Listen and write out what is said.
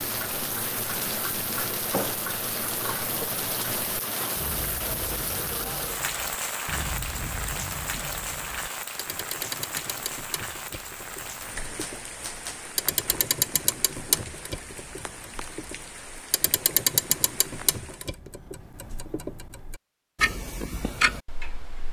(no speech)